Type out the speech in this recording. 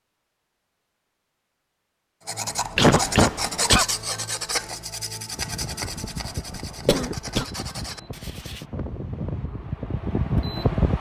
(no speech)